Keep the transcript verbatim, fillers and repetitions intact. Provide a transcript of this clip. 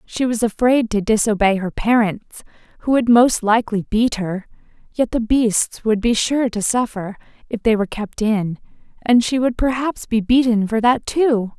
She was afraid to disobey her parents, who would most likely beat her, yet the beasts would be sure to suffer if they were kept in, and she would perhaps be beaten for that too.